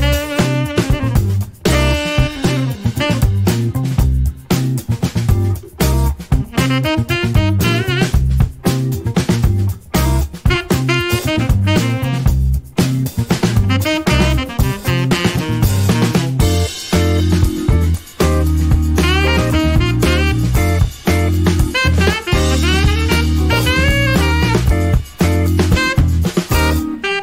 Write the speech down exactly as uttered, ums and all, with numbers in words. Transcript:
(no speech)